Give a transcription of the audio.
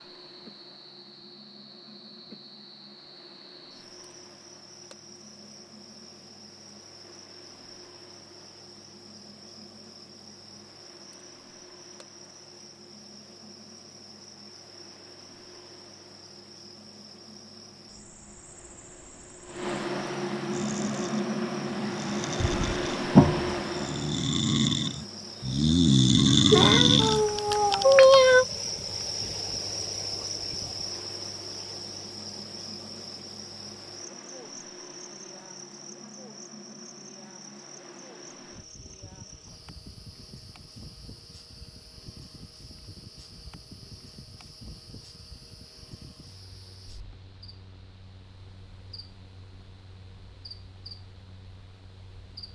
(no speech)